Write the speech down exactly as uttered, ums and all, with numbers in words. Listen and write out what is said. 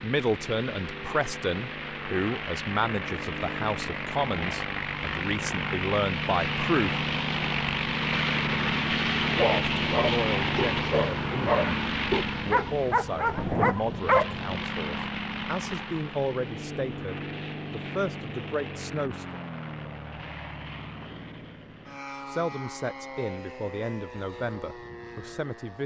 Middleton and Preston, who, as managers of the House of Commons, had recently learned by proof, whilst the loyal gentry of England were also the moderate councillors. As has been already stated, the first of the great snowstorms seldom sets in before the end of November. Yosemite